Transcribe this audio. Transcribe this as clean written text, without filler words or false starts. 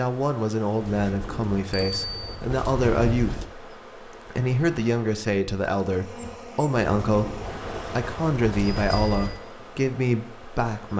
Now one was an old man of comely face, and the other a youth. And he heard the younger say to the elder, "O my uncle, I conjure thee by Allah, give me back